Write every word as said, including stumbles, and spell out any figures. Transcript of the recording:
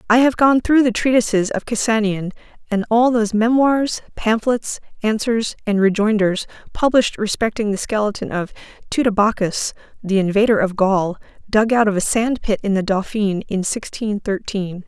I have gone through the treatises of Cassanion and all those memoirs, pamphlets, answers, and rejoinders published respecting the skeleton of Teutobochus, the invader of Gaul, dug out of a sand pit in the Dauphiné in sixteen thirteen.